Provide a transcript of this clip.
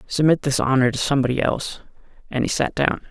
Submit this honor to somebody else. And he sat down.